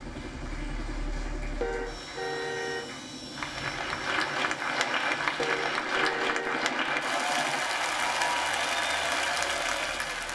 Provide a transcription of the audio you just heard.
(no speech)